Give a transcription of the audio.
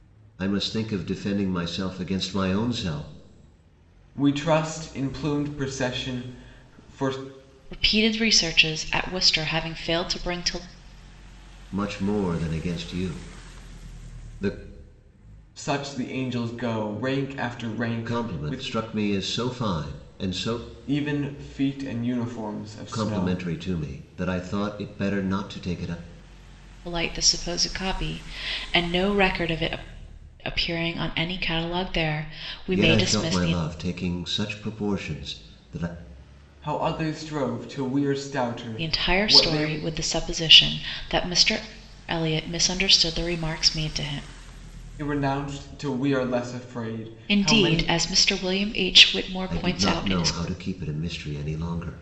I must think of defending myself against my own self. We trust in plumed procession for repeated researches at Worcester having failed to bring to much more than against you. Such the angels go, rank after rank. Compliment struck me as so fine and so even feet and uniforms of complimentary snow to me that I thought it better not to take it up. Light the supposed copy, and no record of it appearing on any catalogue there, we may dismiss my love taking such proportions that how others strove till we are stouter. The entire story with the supposition that Mr. Elliot misunderstood the remarks made to him. Renounced till we are less afraid. Indeed, as Mr. William H. Whitmore points out in his... I did not know how to keep it a mystery any longer.